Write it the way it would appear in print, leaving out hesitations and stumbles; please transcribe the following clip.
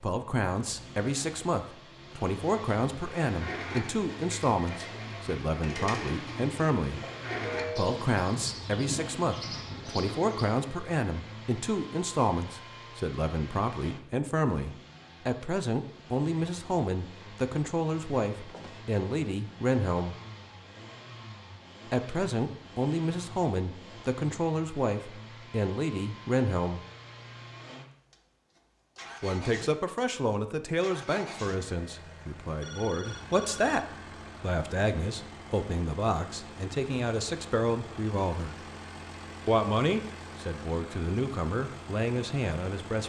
12 crowns every 6 months, 24 crowns per annum in 2 installments, said Levin promptly and firmly. 12 crowns every 6 months, 24 crowns per annum in 2 installments, said Levin promptly and firmly. At present, only Mrs. Homan, the controller's wife, and Lady Renhelm. At present, only Mrs. Homan, the controller's wife, and Lady Renhelm. One takes up a fresh loan at the Taylor's Bank, for instance, replied Lord. What's that? Laughed Agnes, opening the box and taking out a 6-barreled revolver. Want money? Said Borg to the newcomer, laying his hand on his breastplate.